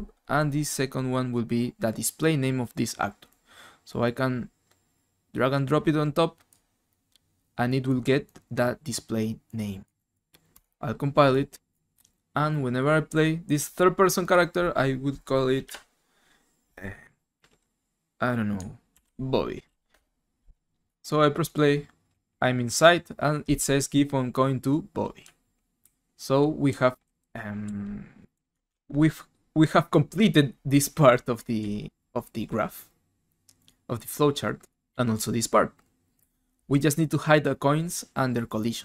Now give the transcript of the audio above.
and the second one will be the display name of this actor. So I can drag and drop it on top and it will get that display name. I'll compile it, and whenever I play this third person character, I would call it, I don't know, Bobby. So I press play, I'm inside, and it says give on coin to Bobby. So we have completed this part of the graph, of the flowchart, and also this part. We just need to hide the coins and their collision.